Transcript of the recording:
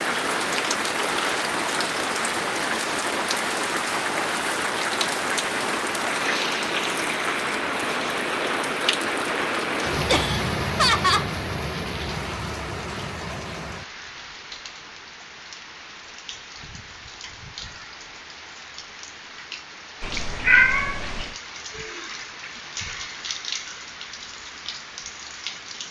(no speech)